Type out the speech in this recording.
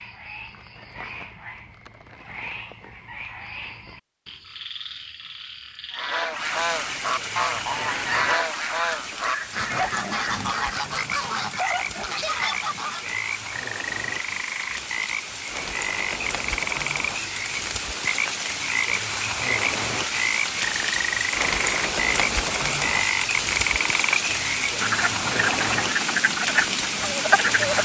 (no speech)